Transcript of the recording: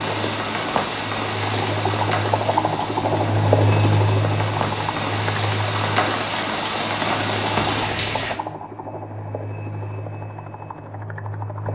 (no speech)